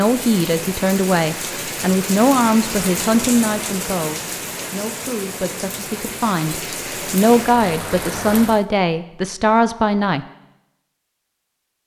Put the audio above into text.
no heed as he turned away, and with no arms but his hunting knife and bow, no food but such as he could find, no guide but the sun by day, the stars by night,